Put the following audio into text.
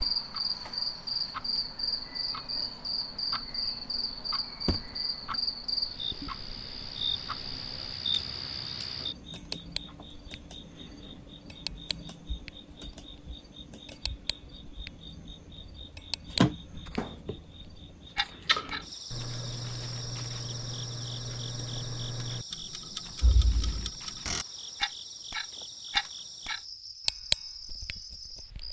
(no speech)